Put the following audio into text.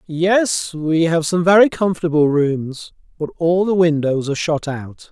Yes, we have some very comfortable rooms, but all the windows are shot out.